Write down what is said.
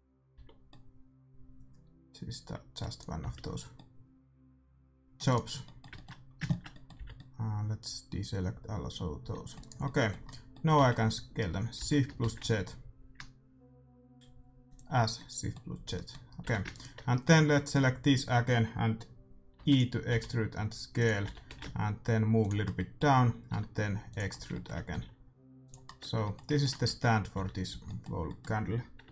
just one of those jobs. Let's deselect also those. Okay, now I can scale them. Shift plus Z as Shift plus Z. Okay, and then let's select this again and E to extrude and scale, and then move a little bit down and then extrude again. So this is the stand for this whole candle.